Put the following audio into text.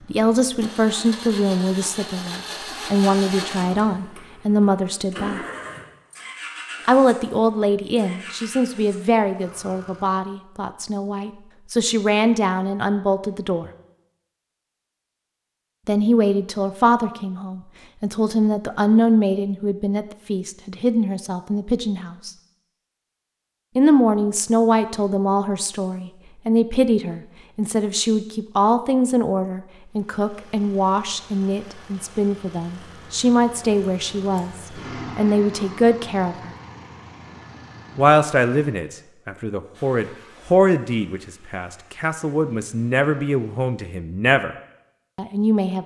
The eldest went first into the room where the slipper was, and wanted to try it on, and the mother stood back. "I will let the old lady in. She seems to be a very good sort of a body," thought Snow White. So she ran down and unbolted the door. Then he waited till her father came home, and told him that the unknown maiden who had been at the feast had hidden herself in the pigeon house. In the morning Snow White told them all her story, and they pitied her, and said if she would keep all things in order, and cook and wash and knit and spin for them, she might stay where she was, and they would take good care of her. "Whilst I live in it, after the horrid deed which has passed, Castlewood must never be a home to him, never." And you may have